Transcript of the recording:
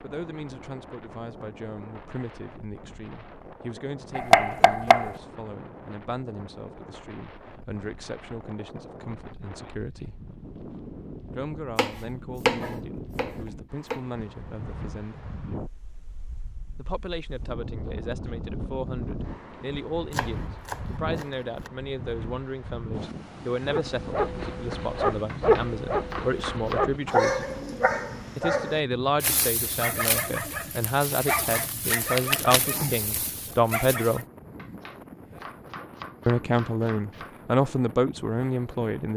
But though the means of transport devised by Joan were primitive in the extreme, he was going to take with him a numerous following and abandon himself to the stream under exceptional conditions of comfort and security. Joam Garral then called in an Indian, who was the principal manager of the fazenda. The population of Tabatinga is estimated at 400, nearly all Indians, comprising no doubt many of those wandering families who were never settled at particular spots on the banks of the Amazon or its smaller tributaries. It is today the largest state of South America and has at its head the intelligent artist king, Dom Pedro. For an account alone, and often the boats were only employed in the